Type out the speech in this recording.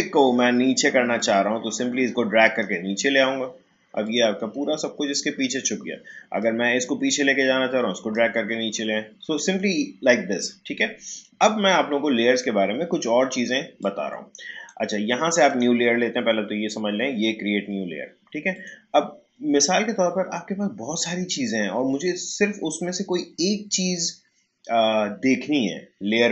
को मैं नीचे करना चाह रहा हूँ तो सिंपली इसको ड्रैग करके नीचे ले आऊँगा। अब ये आपका पूरा सब कुछ इसके पीछे छुप गया। अगर मैं इसको पीछे लेके जाना चाह रहा हूँ, इसको ड्रैग करके नीचे ले, सो सिंपली लाइक दिस, ठीक है। अब मैं आप लोगों को लेयर्स के बारे में कुछ और चीज़ें बता रहा हूँ। अच्छा, यहाँ से आप न्यू लेयर लेते हैं, पहले तो ये समझ लें, ये क्रिएट न्यू लेयर, ठीक है। अब मिसाल के तौर पर आपके पास बहुत सारी चीज़ें हैं और मुझे सिर्फ उसमें से कोई एक चीज़ देखनी है लेयर